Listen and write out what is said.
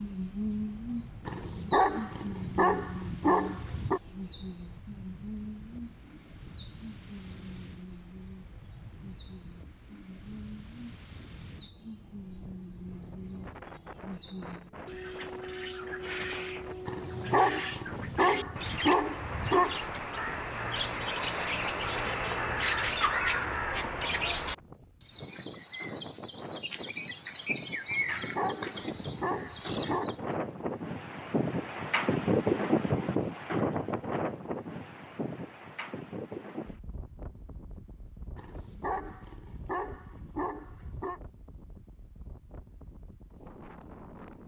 (no speech)